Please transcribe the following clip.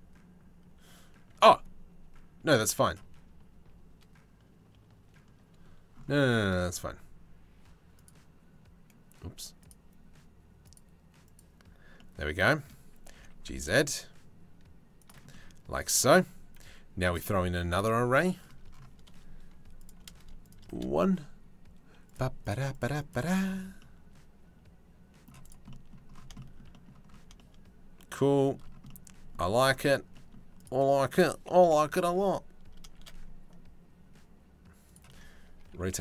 Oh! No, that's fine. No, that's fine. Oops. There we go. GZ. Like so. Now we throw in another array. 1. Cool. I like it. I like it. I like it a lot.